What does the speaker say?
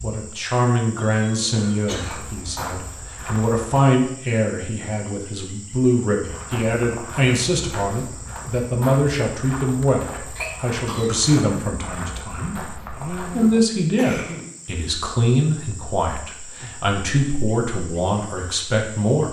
"What a charming Grand Seigneur," he said, "and what a fine air he had with his blue ribbon." He added, "I insist upon it that the mother shall treat them well. I shall go to see them from time to time." And this he did. "It is clean and quiet. I'm too poor to want or expect more,"